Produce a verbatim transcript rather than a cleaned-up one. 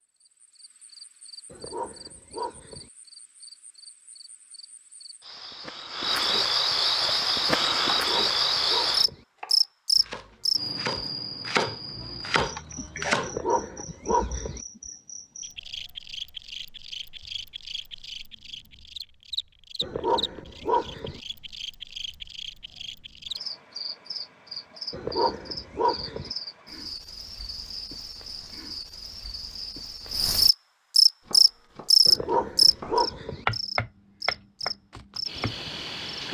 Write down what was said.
(no speech)